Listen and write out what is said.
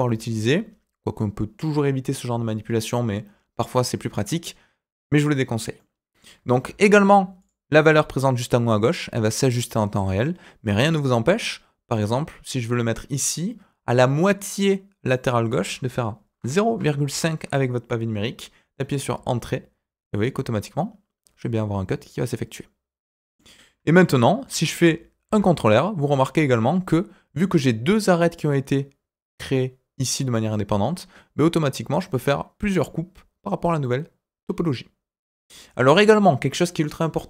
l'utiliser. Quoique on peut toujours éviter ce genre de manipulation, mais parfois c'est plus pratique. Mais je vous les déconseille. Donc également, la valeur présente juste en haut à gauche, elle va s'ajuster en temps réel. Mais rien ne vous empêche, par exemple, si je veux le mettre ici, à la moitié latérale gauche, de faire 0,5 avec votre pavé numérique, d'appuyer sur Entrée. Et vous voyez qu'automatiquement, je vais bien avoir un cut qui va s'effectuer. Et maintenant, si je fais un CTRL-R, vous remarquez également que, vu que j'ai deux arêtes qui ont été créées ici de manière indépendante, mais automatiquement, je peux faire plusieurs coupes par rapport à la nouvelle topologie. Alors également, quelque chose qui est ultra important